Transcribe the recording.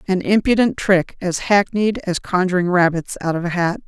an impudent trick as hackneyed as conjuring rabbits out of a hat.